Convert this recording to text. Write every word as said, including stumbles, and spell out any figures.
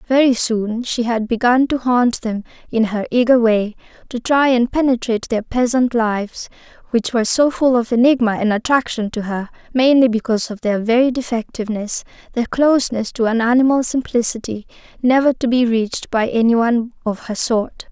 Very soon she had begun to haunt them in her eager way, to try and penetrate their peasant lives, which were so full of enigma and attraction to her, mainly because of their very defectiveness, their closeness to an animal simplicity, never to be reached by anyone of her sort.